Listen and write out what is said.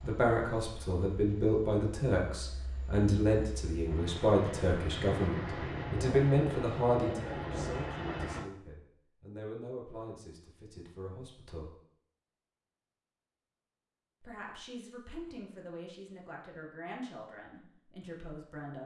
The barrack hospital had been built by the Turks and lent to the English by the Turkish government. It had been meant for the hardy Turkish soldier to sleep in, and there were no appliances to fit it for a hospital. Perhaps she's repenting for the way she's neglected her grandchildren, interposed Brenda.